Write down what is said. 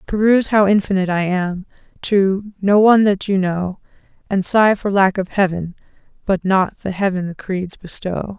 Peruse how infinite I am, true, no one that you know, and sigh for lack of heaven, but not the heaven the creeds bestow.